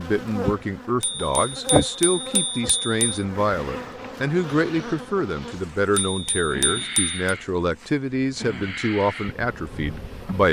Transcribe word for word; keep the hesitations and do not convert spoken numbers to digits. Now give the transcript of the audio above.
bitten working earth dogs who still keep these strains inviolate and who greatly prefer them to the better-known terriers whose natural activities have been too often atrophied by